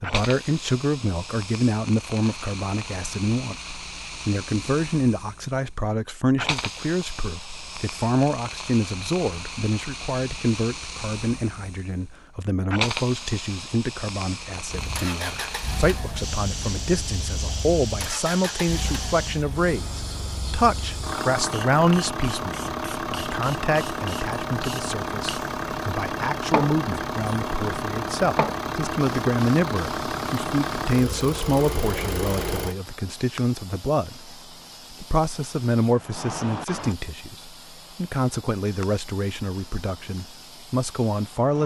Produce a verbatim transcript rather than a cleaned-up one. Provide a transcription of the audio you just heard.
The butter and sugar of milk are given out in the form of carbonic acid and water, and their conversion into oxidized products furnishes the clearest proof that far more oxygen is absorbed than is required to convert the carbon and hydrogen of the metamorphosed tissues into carbonic acid and water. Sight looks upon it from a distance as a whole by a simultaneous reflection of rays. Touch grasps the roundness piecemeal, by contact and attachment to the surface, and by actual movement around the periphery itself. System of the graminivora, whose food contains so small a portion relatively of the constituents of the blood. The process of metamorphosis in existing tissues, and consequently the restoration or reproduction, must go on far less